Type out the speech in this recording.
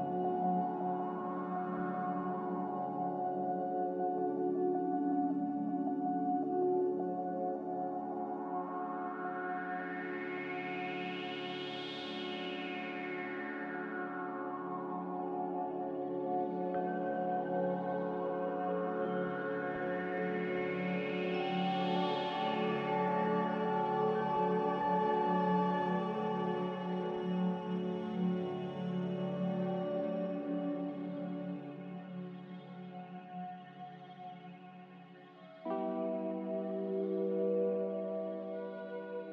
(no speech)